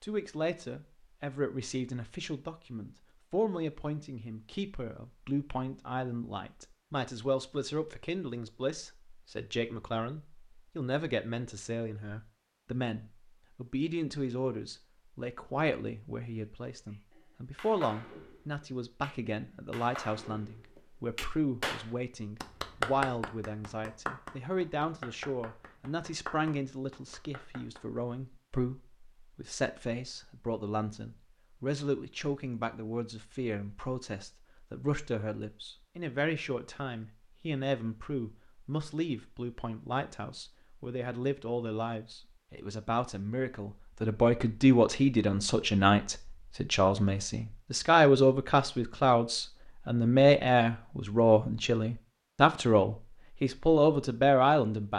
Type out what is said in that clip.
2 weeks later, Everett received an official document formally appointing him keeper of Blue Point Island Light. "Might as well split her up for kindlings, Bliss," said Jake McLaren. "You'll never get men to sail in her." The men, obedient to his orders, lay quietly where he had placed them, and before long, Natty was back again at the lighthouse landing, where Prue was waiting, wild with anxiety. They hurried down to the shore, and Natty sprang into the little skiff he used for rowing. Prue, with set face, had brought the lantern, resolutely choking back the words of fear and protest that rushed to her lips. In a very short time, he and Ev and Prue must leave Blue Point Lighthouse, where they had lived all their lives. "It was about a miracle that a boy could do what he did on such a night," said Charles Macy. The sky was overcast with clouds, and the May air was raw and chilly. After all, he's pulled over to Bear Island and back.